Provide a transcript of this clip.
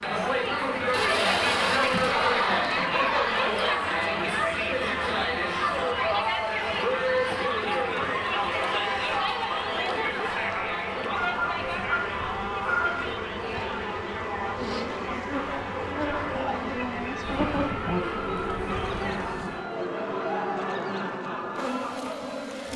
(no speech)